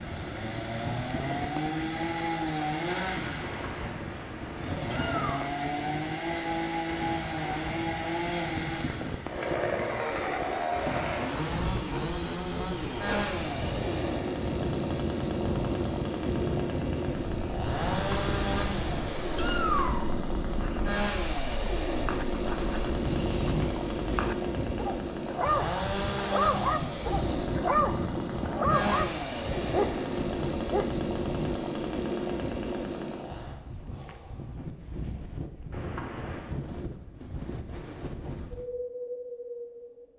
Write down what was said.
(no speech)